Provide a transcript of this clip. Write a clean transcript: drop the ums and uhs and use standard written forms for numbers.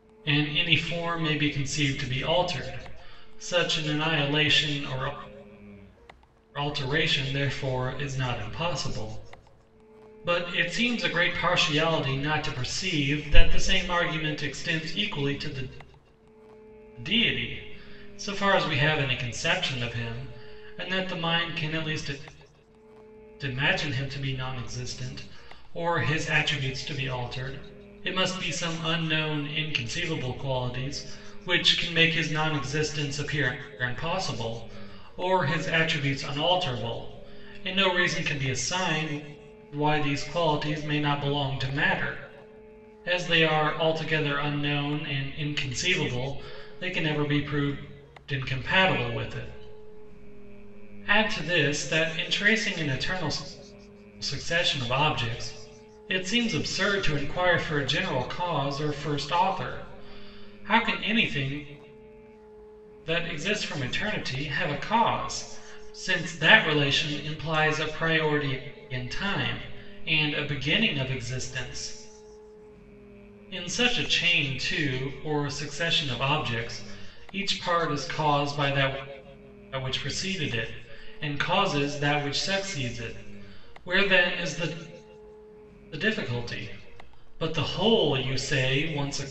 and any form may be conceived to be altered. Such an annihilation or alteration, therefore, is not impossible. But it seems a great partiality not to perceive that the same argument extends equally to the deity, so far as we have any conception of him, and that the mind can at least imagine him to be non-existent, or his attributes to be altered. It must be some unknown, inconceivable qualities which can make his non-existence appear impossible, or his attributes unalterable, and no reason can be assigned why these qualities may not belong to matter. As they are altogether unknown and inconceivable, they can never be proved incompatible with it. Add to this that in tracing an eternal succession of objects, it seems absurd to inquire for a general cause or first author. How can anything that exists from eternity have a cause, since that relation implies a priority in time and a beginning of existence? In such a chain, too, or succession of objects, each part is caused by that which preceded it, and causes that which succeeds it. Where then is the difficulty? But the whole, you say, once